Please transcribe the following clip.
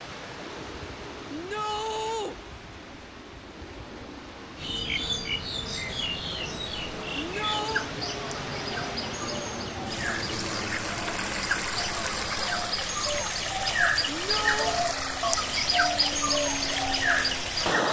No! No! No!